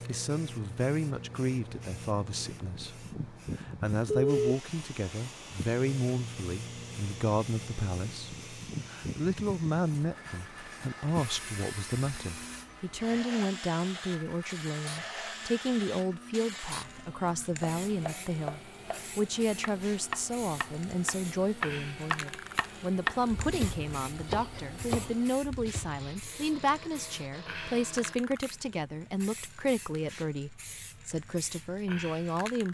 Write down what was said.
His sons were very much grieved at their father's sickness, and as they were walking together very mournfully in the garden of the palace, the little old man met them and asked what was the matter. He turned and went down through the orchard lane, taking the old field path across the valley and up the hill, which he had traversed so often and so joyfully in boyhood. When the plum pudding came on, the doctor, who had been notably silent, leaned back in his chair, placed his fingertips together, and looked critically at Bertie. Said Christopher, enjoying all the